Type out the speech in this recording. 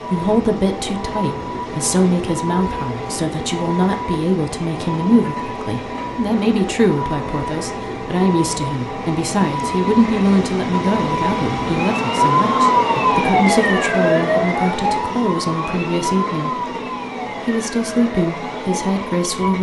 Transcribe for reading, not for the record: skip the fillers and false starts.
You hold the bit too tight, and so make his mouth hard, so that you will not be able to make him maneuver quickly. That may be true, replied Porthos, but I am used to him, and besides, he wouldn't be willing to let me go without him. He loved me so much. The curtains of the Troll had neglected to close on the previous evening. He was still sleeping, his head gracefully